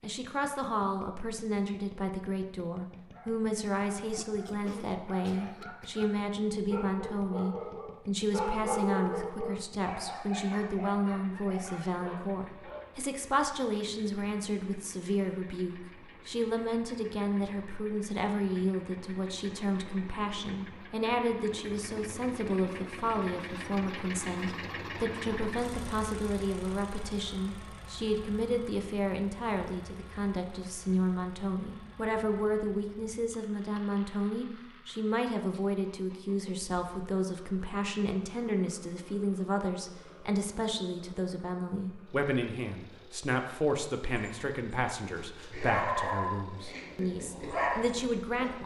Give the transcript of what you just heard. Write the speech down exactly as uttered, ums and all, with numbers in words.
As she crossed the hall, a person entered it by the great door, whom, as her eyes hastily glanced that way, she imagined to be Montoni, and she was passing on with quicker steps when she heard the well-known voice of Valancourt. His expostulations were answered with severe rebuke. She lamented again that her prudence had ever yielded to what she termed compassion, and added that she was so sensible of the folly of her former consent, that to prevent the possibility of a repetition, she had committed the affair entirely to the conduct of Signor Montoni. Whatever were the weaknesses of Madame Montoni, she might have avoided to accuse herself with those of compassion and tenderness to the feelings of others, and especially to those of Emily. Weapon in hand, Snap forced the panic-stricken passengers back to their rooms. And that she would grant